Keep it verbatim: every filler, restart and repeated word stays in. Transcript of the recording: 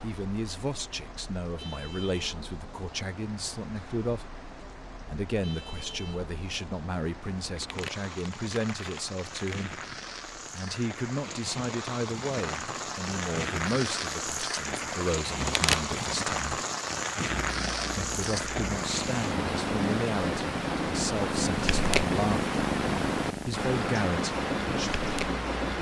Even the Izvostchiks know of my relations with the Korchagins, thought Nekhludov. And again the question whether he should not marry Princess Korchagin presented itself to him, and he could not decide it either way, any more than most of the questions that arose in his mind at this time. Nekhludov could not stand his familiarity, his self-satisfied laughter, his vulgarity,